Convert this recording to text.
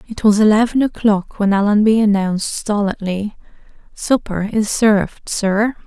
It was 11 o'clock when Allenby announced stolidly, "Supper is served, sir."